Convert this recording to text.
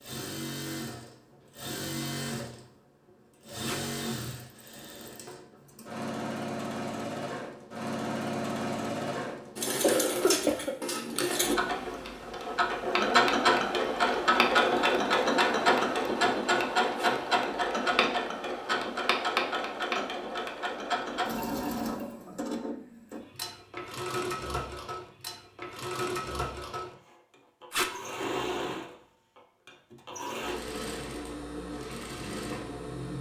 (no speech)